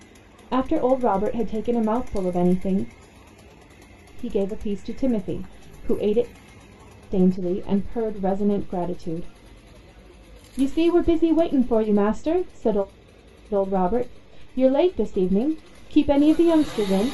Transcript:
After old Robert had taken a mouthful of anything, he gave a piece to Timothy, who ate it daintily and purred resonant gratitude. "You see we're busy waiting for you, master," said old Robert. "You're late this evening. Keep any of the youngsters in?"